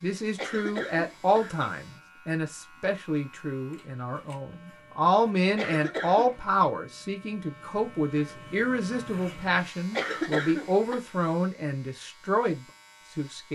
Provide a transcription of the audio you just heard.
This is true at all times, and especially true in our own. All men and all powers seeking to cope with this irresistible passion will be overthrown and destroyed to escape